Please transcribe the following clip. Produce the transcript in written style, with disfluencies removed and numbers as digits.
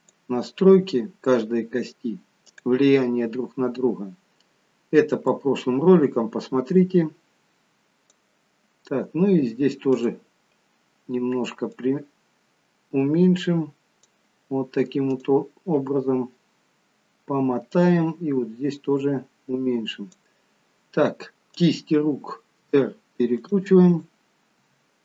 настройки каждой кости, влияние друг на друга. Это по прошлым роликам посмотрите. Так, ну и здесь тоже немножко уменьшим. Вот таким вот образом помотаем. И вот здесь тоже уменьшим. Так, кисти рук R перекручиваем.